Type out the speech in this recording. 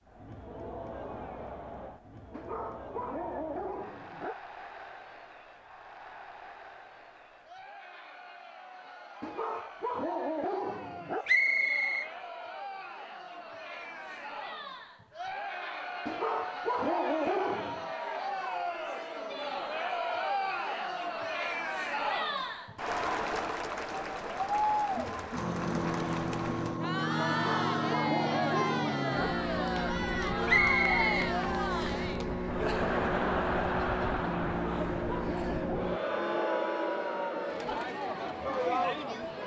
(no speech)